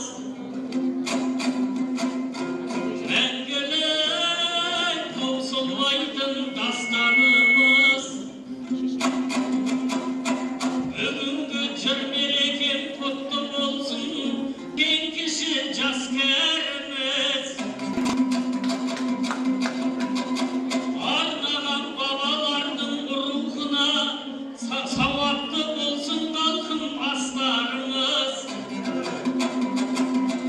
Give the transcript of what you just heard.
(no speech)